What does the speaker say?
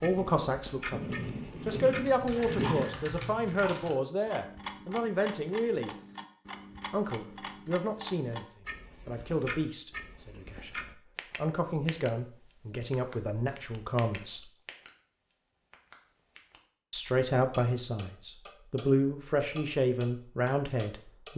All the Cossacks looked up. Just go to the upper watercourse. There's a fine herd of boars there. I'm not inventing, really. Uncle, you have not seen anything, but I've killed a beast, said Lukasha, uncocking his gun and getting up with unnatural calmness. Straight out by his sides, the blue, freshly shaven, round head